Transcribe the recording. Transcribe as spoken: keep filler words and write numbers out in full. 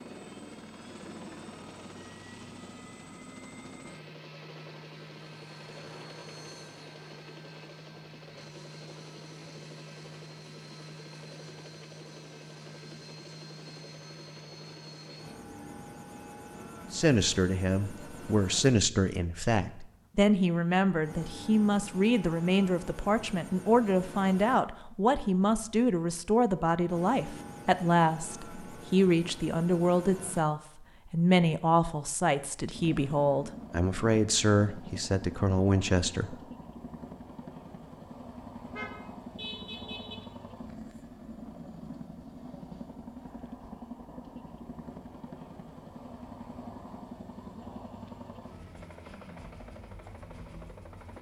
Sinister to him were sinister in fact. Then he remembered that he must read the remainder of the parchment in order to find out what he must do to restore the body to life. At last, he reached the underworld itself, and many awful sights did he behold. "I'm afraid, sir," he said to Colonel Winchester.